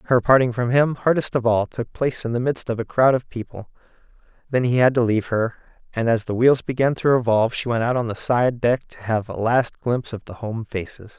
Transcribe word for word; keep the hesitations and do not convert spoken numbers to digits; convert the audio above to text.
Her parting from him, hardest of all, took place in the midst of a crowd of people. Then he had to leave her, and as the wheels began to revolve, she went out on the side deck to have a last glimpse of the home faces.